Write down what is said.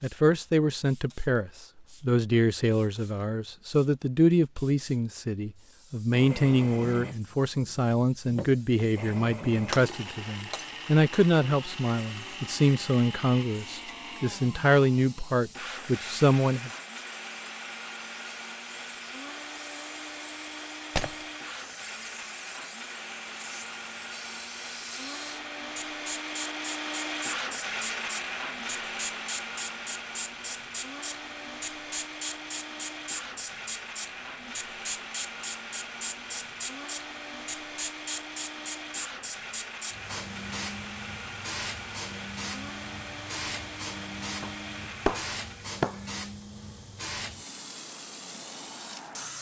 At first they were sent to Paris, those dear sailors of ours, so that the duty of policing the city, of maintaining order, enforcing silence and good behavior might be entrusted to them. And I could not help smiling. It seemed so incongruous, this entirely new part which someone had.